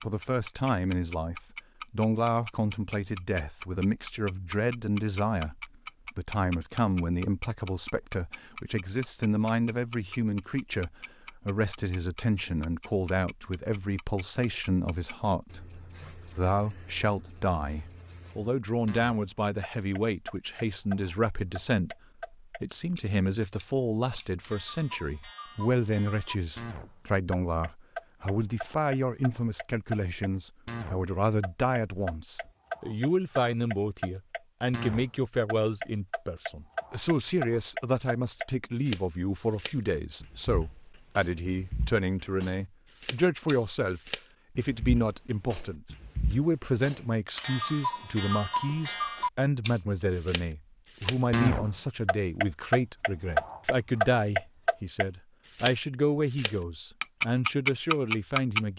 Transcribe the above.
For the first time in his life, Danglars contemplated death with a mixture of dread and desire. The time had come when the implacable spectre which exists in the mind of every human creature arrested his attention and called out with every pulsation of his heart, "Thou shalt die." Although drawn downwards by the heavy weight which hastened his rapid descent, it seemed to him as if the fall lasted for a century. "Well then, wretches," cried Danglars, "I will defy your infamous calculations. I would rather die at once." "You will find them both here, and can make your farewells in person." "So serious that I must take leave of you for a few days. So," added he, turning to Renée, "judge for yourself, if it be not important. You will present my excuses to the Marquise and Mademoiselle Renée, whom I leave on such a day with great regret." "If I could die," he said, "I should go where he goes, and should assuredly find him again.